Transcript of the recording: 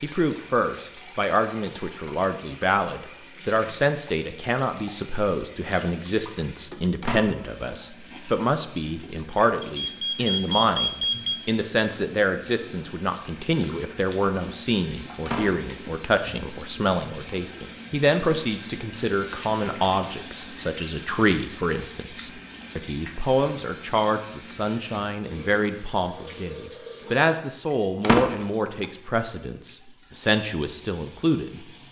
He proved first, by arguments which were largely valid, that our sense data cannot be supposed to have an existence independent of us, but must be, in part at least, in the mind, in the sense that their existence would not continue if there were no seeing, or hearing, or touching, or smelling, or tasting. He then proceeds to consider common objects, such as a tree, for instance. Poems are charged with sunshine and varied pomp of day, but as the soul more and more takes precedence, the sensuous still included,